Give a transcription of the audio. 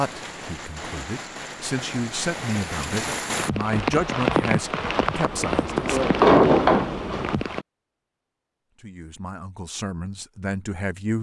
But, he concluded, since you sent me about it, my judgment has capsized itself. To use my uncle's sermons than to have you